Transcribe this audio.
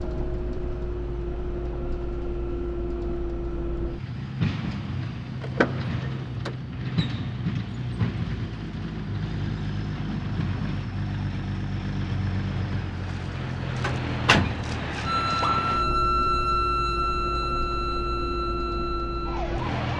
(no speech)